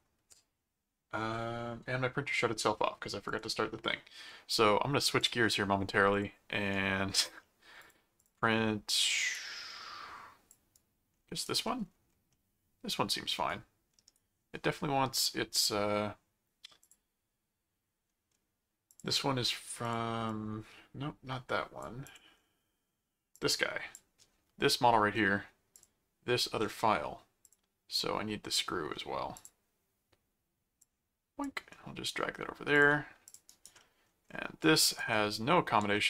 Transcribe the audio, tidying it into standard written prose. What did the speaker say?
And my printer shut itself off because I forgot to start the thing. So I'm going to switch gears here momentarily and print, I guess this one? This one seems fine. It definitely wants its, this one is from, nope, not that one. This guy. This model right here. This other file. So I need the screw as well. Boink. I'll just drag that over there. And this has no accommodation